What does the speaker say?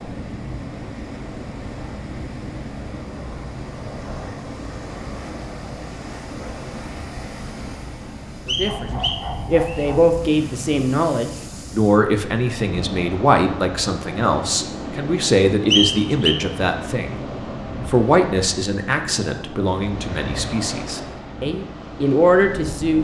Different if they both gave the same knowledge. Nor if anything is made white like something else, can we say that it is the image of that thing. For whiteness is an accident belonging to many species. In order to suit